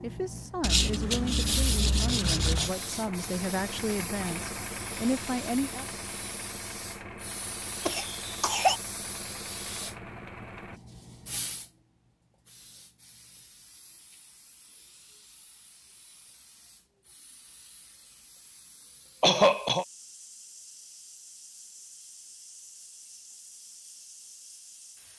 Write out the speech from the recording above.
If his son is willing to pay these moneylenders what sums they have actually advanced, and if by any...